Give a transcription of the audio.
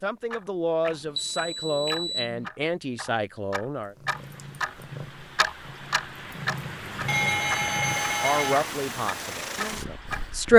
Something of the laws of cyclone and anticyclone are roughly possible.